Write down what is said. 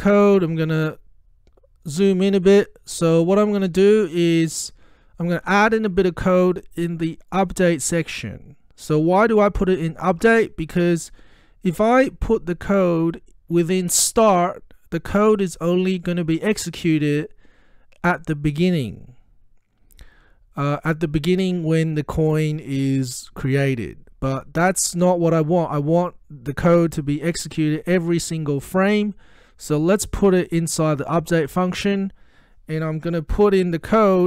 code. I'm gonna zoom in a bit. So what I'm gonna do is I'm gonna add in a bit of code in the update section. So why do I put it in update? Because if I put the code within start, the code is only going to be executed at the beginning. When the coin is created. But that's not what I want. I want the code to be executed every single frame. So let's put it inside the update function, and I'm going to put in the code